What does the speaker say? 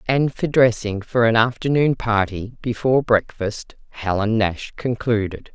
And for dressing for an afternoon party before breakfast, Helen Nash concluded.